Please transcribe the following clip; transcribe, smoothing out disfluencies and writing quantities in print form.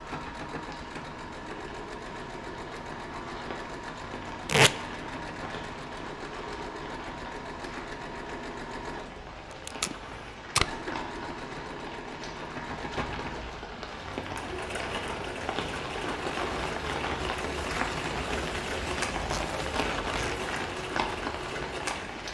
(no speech)